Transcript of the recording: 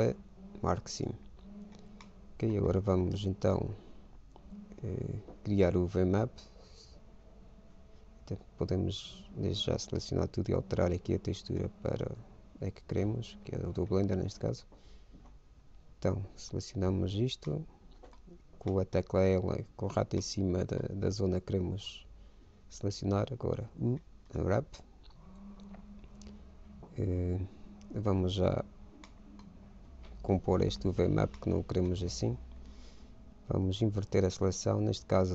marque sim. Ok, agora vamos então criar o VMAP. Podemos desde já selecionar tudo e alterar aqui a textura para a que queremos, que é o do Blender neste caso. Então selecionamos isto com a tecla L com o rato em cima da zona que queremos selecionar. Agora Wrap. Vamos já compor este VMAP que não queremos assim. Vamos inverter a seleção, neste caso